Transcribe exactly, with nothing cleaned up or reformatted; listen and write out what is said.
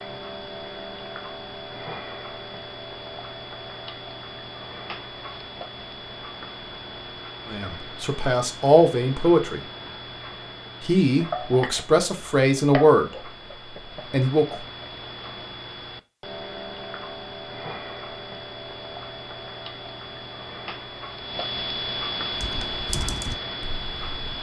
Surpass all vain poetry. He will express a phrase in a word, and he will